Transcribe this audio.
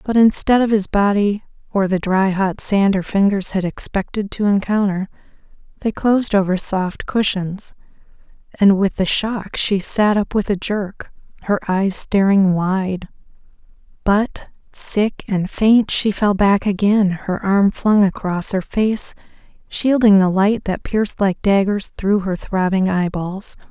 But instead of his body, or the dry hot sand her fingers had expected to encounter, they closed over soft cushions. And with the shock, she sat up with a jerk, her eyes staring wide. But, sick and faint, she fell back again, her arm flung across her face, shielding the light that pierced like daggers through her throbbing eyeballs.